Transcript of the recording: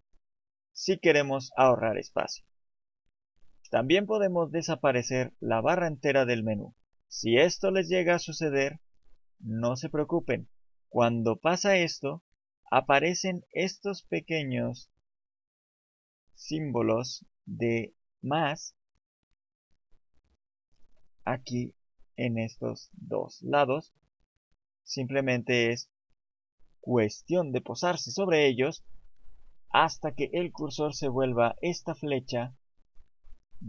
si queremos ahorrar espacio. También podemos desaparecer la barra entera del menú. Si esto les llega a suceder, no se preocupen. Cuando pasa esto, aparecen estos pequeños símbolos de más aquí en estos dos lados. Simplemente es cuestión de posarse sobre ellos hasta que el cursor se vuelva esta flecha